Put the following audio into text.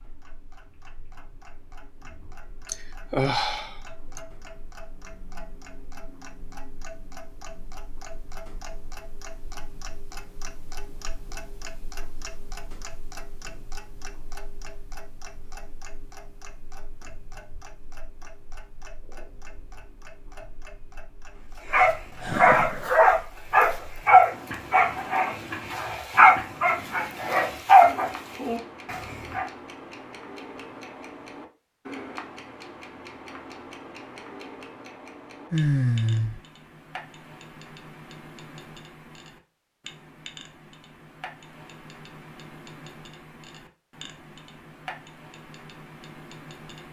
(no speech)